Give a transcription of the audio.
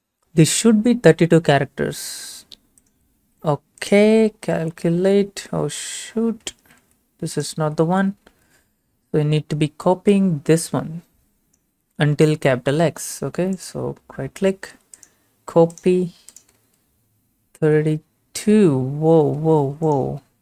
This should be 32 characters. Okay, calculate. Oh shoot, this is not the one. So we need to be copying this one until capital X. Okay, so right click, copy 32. Whoa.